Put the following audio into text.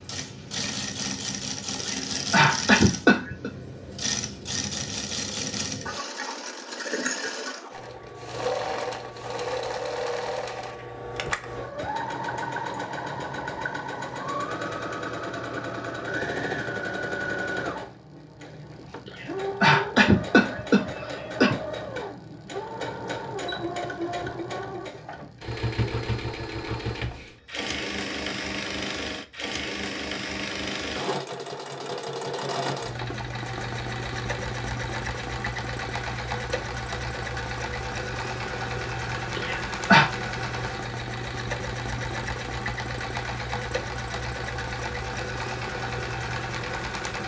(no speech)